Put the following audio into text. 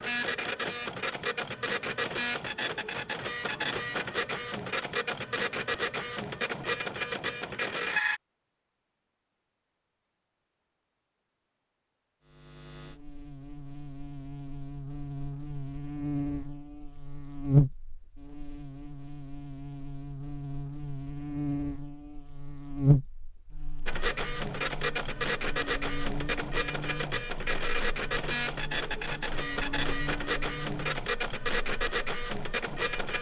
(no speech)